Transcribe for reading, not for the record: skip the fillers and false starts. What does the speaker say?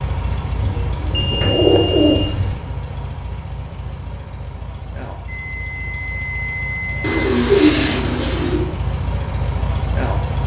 Ow. Ow.